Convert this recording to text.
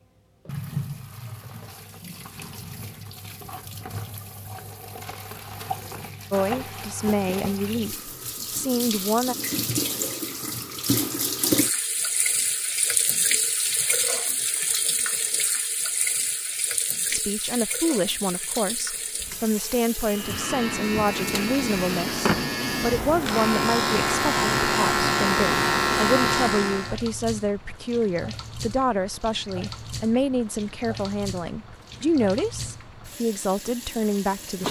Joy, dismay, and relief seemed one. Speech, and a foolish one, of course, from the standpoint of sense and logic and reasonableness, but it was one that might be expected, perhaps, from Bert. I wouldn't trouble you, but he says they're peculiar, the daughter especially, and may need some careful handling. Did you notice? He exulted, turning back to the